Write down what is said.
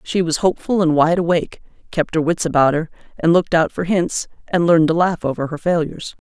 She was hopeful and wide awake, kept her wits about her, and looked out for hints, and learned to laugh over her failures.